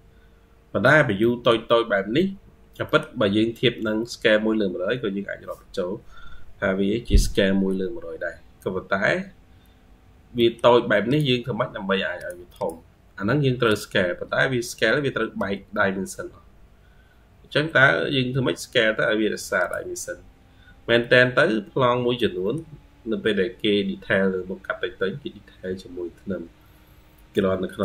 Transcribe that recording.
và đa bị du tôi bài ní chập bất bài dương thiệp năng scan môi lường rồi có những ảnh chỗ vì chỉ scan môi lường rồi đây có vật tái vì tôi bài ní dương thầm mắt nằm bây ai ở thùng anh dương từ scan và tái vì scan vì từ bài dimension chúng ta dương thầm mắt scan tại vì là xa dimension maintain tới long môi trường muốn nên bây giờ kia detail một cặp tới cái detail cho môi thân cái đó